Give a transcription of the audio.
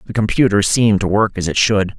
The computer seemed to work as it should.